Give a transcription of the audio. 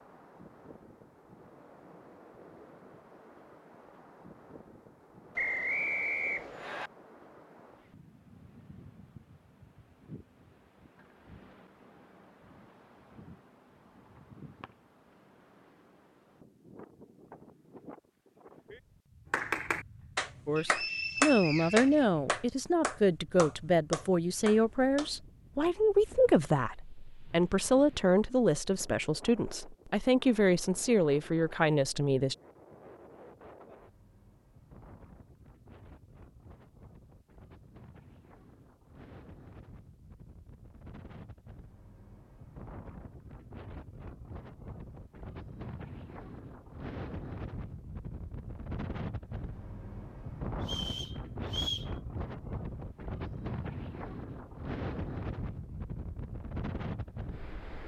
No, Mother, no. It is not good to go to bed before you say your prayers. Why didn't we think of that? And Priscilla turned to the list of special students. I thank you very sincerely for your kindness to me this...